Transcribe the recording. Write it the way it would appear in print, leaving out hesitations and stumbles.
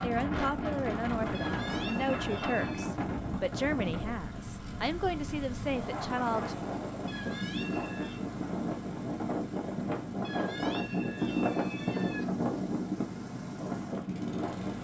They're unpopular and unorthodox. No true Turks. But Germany has. I am going to see them safe at Channel.